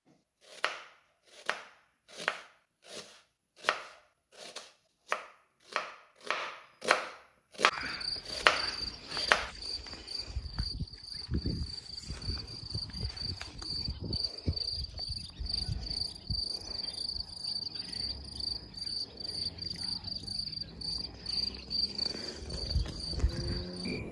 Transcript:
(no speech)